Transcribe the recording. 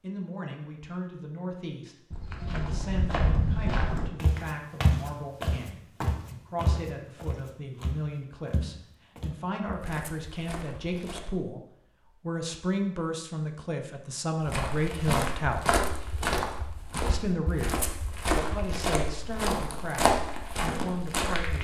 In the morning, we turn to the northeast and descend from Keimer to the back of the Marble Canyon, and cross it at the foot of the Vermilion Cliffs, and find our packers camped at Jacob's Pool, where a spring bursts from the cliff at the summit of a great hill of talus. Just in the rear, let us say stern of the crag, and formed a